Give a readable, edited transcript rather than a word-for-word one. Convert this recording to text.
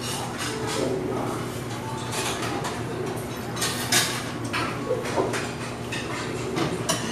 (no speech)